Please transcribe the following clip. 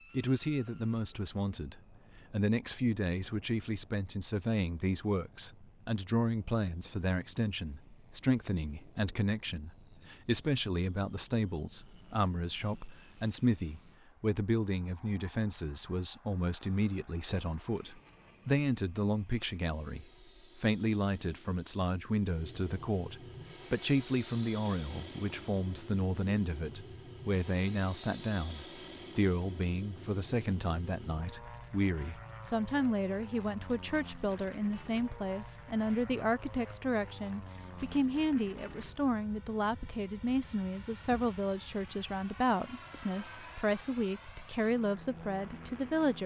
It was here that the most was wanted, and the next few days were chiefly spent in surveying these works and drawing plans for their extension, strengthening and connection, especially about the stables, armourer's shop and smithy, where the building of new defences was almost immediately set on foot. They entered the long picture gallery, faintly lighted from its large windows to the court, but chiefly from the oriel which formed the northern end of it, where they now sat down, the Earl being, for the second time that night, weary. Some time later he went to a church builder in the same place, and under the architect's direction became handy at restoring the dilapidated masonries of several village churches round about. Thrice a week to carry loaves of bread to the villagers.